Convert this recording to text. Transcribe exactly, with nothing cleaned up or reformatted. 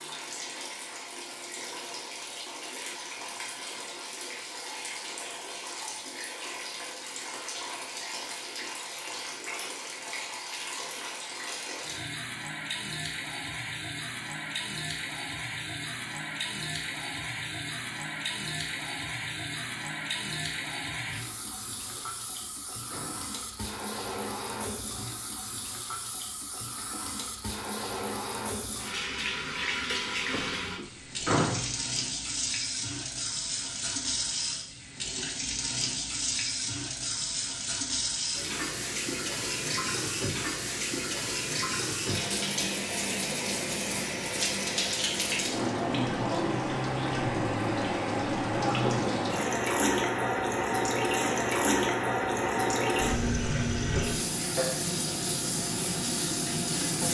(no speech)